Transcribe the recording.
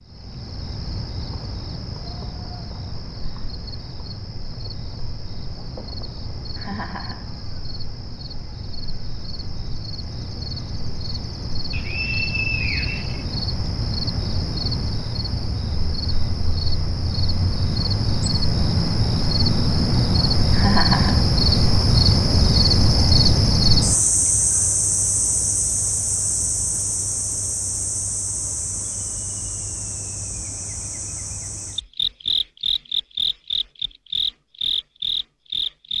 (no speech)